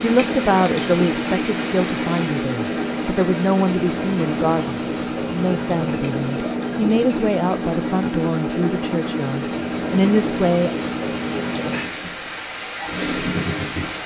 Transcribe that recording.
He looked about as though he expected still to find her there, but there was no one to be seen in the garden, no sound to be heard. He made his way out by the front door and through the churchyard, and in this way